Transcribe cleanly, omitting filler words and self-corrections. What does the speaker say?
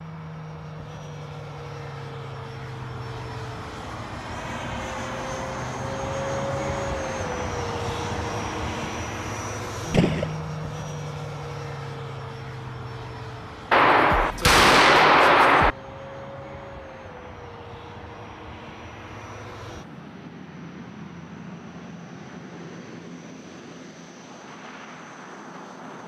(no speech)